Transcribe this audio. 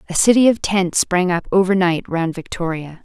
A city of tents sprang up overnight round Victoria.